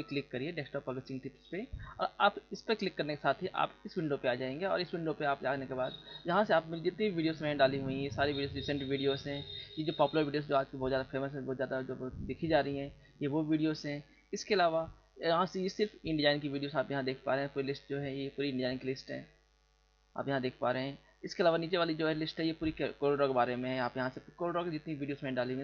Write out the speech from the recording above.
Click करिए desktop publishing tips पे, और आप इस पर क्लिक करने के साथ ही आप इस विंडो पे आ जाएंगे। और इस विंडो पे आप जाने के बाद यहाँ से आप जितनी वीडियोस मैंने डाली हुई हैं, सारी वीडियोस रिसेंट वीडियोस हैं, ये जो पॉपुलर वीडियोस जो आज की बहुत ज़्यादा फेमस है, बहुत ज़्यादा जो देखी जा रही हैं, ये वो वीडियोस हैं। इसके अलावा यहाँ से ये सिर्फ InDesign की वीडियोस आप यहाँ देख पा रहे हैं। पूरी लिस्ट जो है ये पूरी InDesign की लिस्ट है, आप यहाँ देख पा रहे हैं। इसके अलावा नीचे वाली जो है लिस्ट है ये पूरी CorelDRAW के बारे में है। आप यहाँ से CorelDRAW की जितनी वीडियोस मैंने डाली हुई